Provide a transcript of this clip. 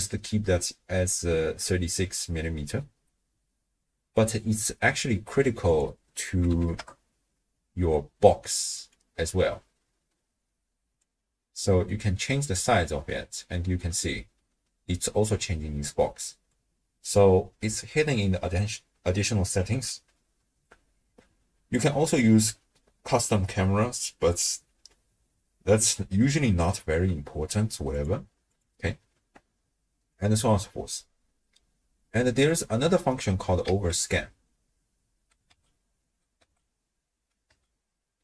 to keep that as 36 millimeter, but it's actually critical to your box as well. So you can change the size of it, and you can see it's also changing this box. So it's hidden in the additional settings. You can also use custom cameras, but that's usually not very important, whatever. Okay, and so on and so forth. And there's another function called overscan.